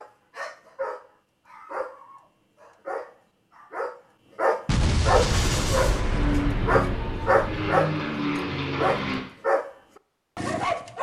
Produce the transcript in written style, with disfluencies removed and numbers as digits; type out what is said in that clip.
(no speech)